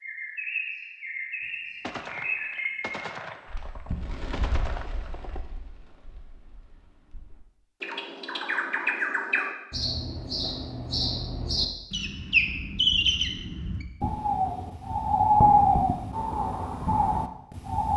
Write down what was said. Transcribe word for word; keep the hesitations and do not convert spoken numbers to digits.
(no speech)